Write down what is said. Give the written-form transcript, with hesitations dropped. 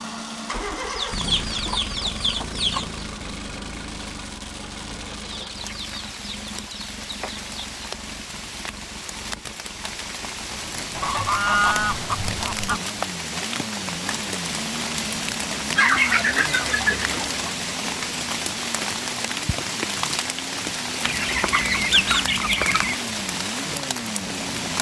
(no speech)